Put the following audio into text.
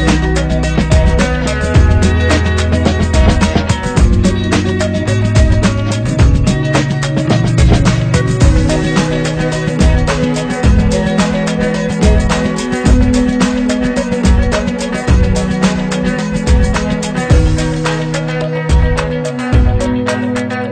(no speech)